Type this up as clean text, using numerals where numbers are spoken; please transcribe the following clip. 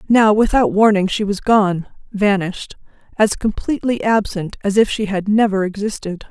Now, without warning, she was gone, vanished, as completely absent as if she had never existed.